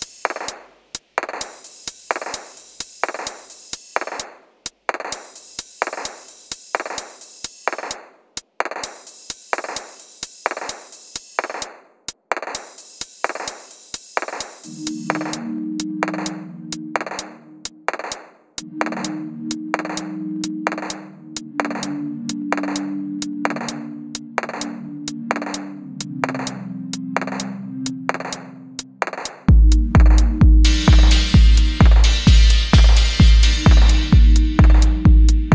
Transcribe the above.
(no speech)